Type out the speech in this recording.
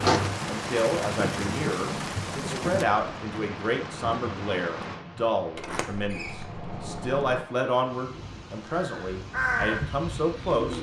until, as I drew nearer, it spread out into a great somber glare, dull and tremendous. Still I fled onward, and presently I had come so close